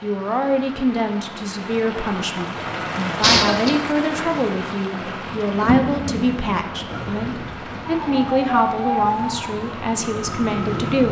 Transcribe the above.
You are already condemned to severe punishment, and if I have any further trouble with you, you are liable to be patched," and meekly hobbled along the street as he was commanded to do.